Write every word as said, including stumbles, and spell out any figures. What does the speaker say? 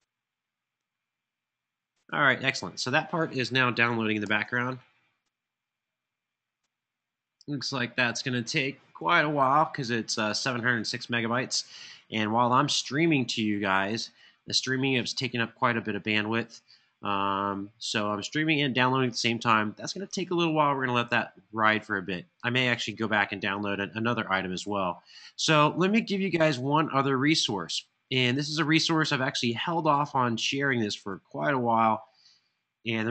All right, excellent. So that part is now downloading in the background. Looks like that's going to take quite a while because it's uh, seven hundred six megabytes. And while I'm streaming to you guys, the streaming is taking up quite a bit of bandwidth. Um, so I'm streaming and downloading at the same time. That's going to take a little while. We're going to let that ride for a bit. I may actually go back and download another item as well. So let me give you guys one other resource. And this is a resource I've actually held off on sharing this for quite a while. And